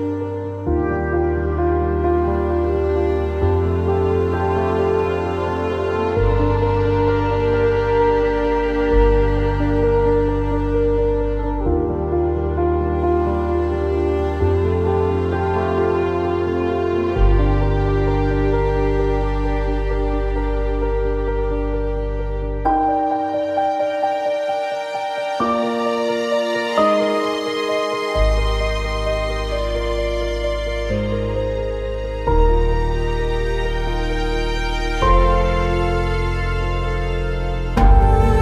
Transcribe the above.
(no speech)